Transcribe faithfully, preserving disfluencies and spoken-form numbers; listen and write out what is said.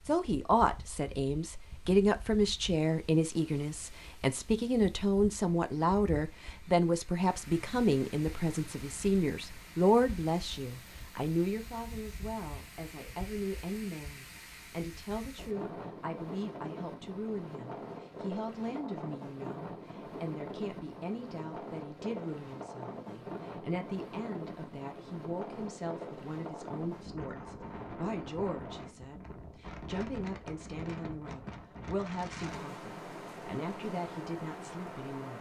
"So he ought," said Ames, getting up from his chair in his eagerness, and speaking in a tone somewhat louder than was perhaps becoming in the presence of his seniors. "Lord bless you, I knew your father as well as I ever knew any man, and to tell the truth, I believe I helped to ruin him. He held land of me, you know, and there can't be any doubt that he did ruin him soundly, and at the end of that he woke himself with one of his own snorts. 'By George,' he said, jumping up and standing on the rug, 'we'll have some coffee.' And after that he did not sleep any more.